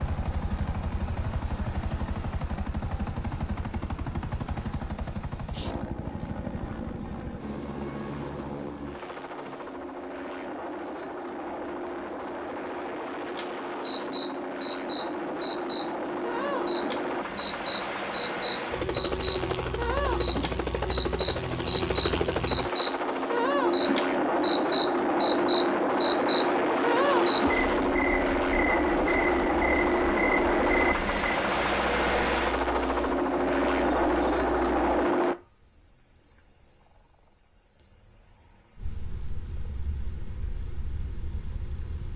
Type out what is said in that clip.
(no speech)